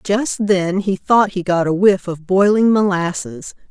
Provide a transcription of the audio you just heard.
Just then he thought he got a whiff of boiling molasses.